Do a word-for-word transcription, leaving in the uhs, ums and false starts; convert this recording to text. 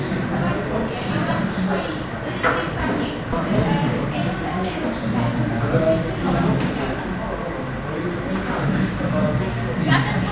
(no speech)